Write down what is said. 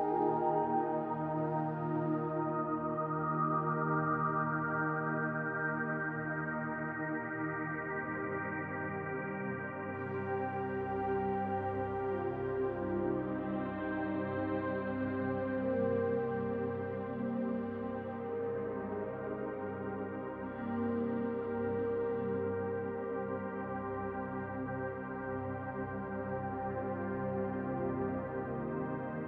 (no speech)